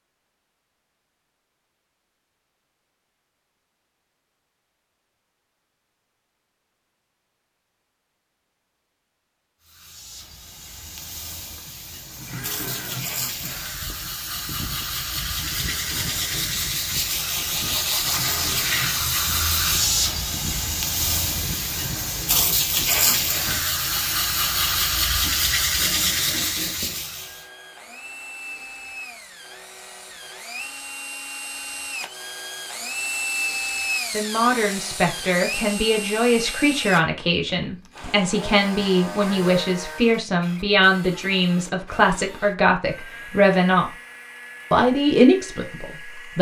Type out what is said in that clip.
The modern spectre can be a joyous creature on occasion, as he can be, when he wishes, fearsome beyond the dreams of classic or Gothic revenants. By the inexplicable,